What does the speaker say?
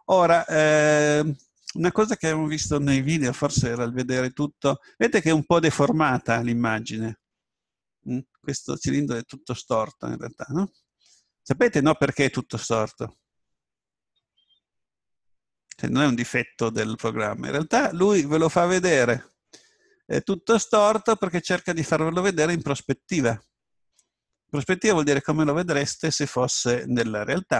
Ora, una cosa che abbiamo visto nei video, forse era il vedere tutto, vedete che è un po' deformata l'immagine. Questo cilindro è tutto storto in realtà, no? Sapete, no, perché è tutto storto? Cioè, non è un difetto del programma, in realtà lui ve lo fa vedere. È tutto storto perché cerca di farvelo vedere in prospettiva. Prospettiva vuol dire come lo vedreste se fosse nella realtà.